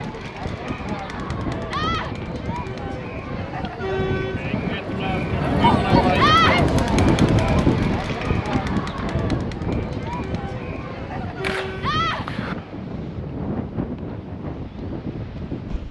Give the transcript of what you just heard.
(no speech)